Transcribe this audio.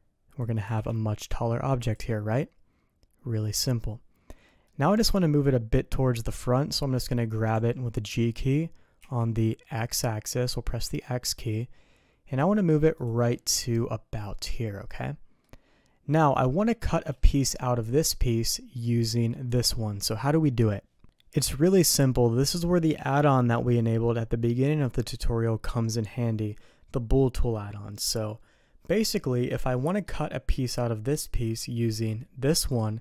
We're going to have a much taller object here, right? Really simple. Now I just want to move it a bit towards the front, so I'm just going to grab it with the G key on the x-axis. We'll press the X key, and I want to move it right to about here, okay? Now I want to cut a piece out of this piece using this one. So how do we do it? It's really simple. This is where the add-on that we enabled at the beginning of the tutorial comes in handy, the Bool Tool add-on. So basically, if I want to cut a piece out of this piece using this one,